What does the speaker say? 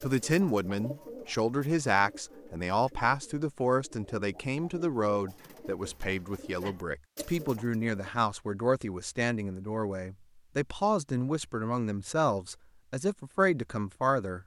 So the Tin Woodman shouldered his axe, and they all passed through the forest until they came to the road that was paved with yellow brick. As people drew near the house where Dorothy was standing in the doorway, they paused and whispered among themselves, as if afraid to come farther.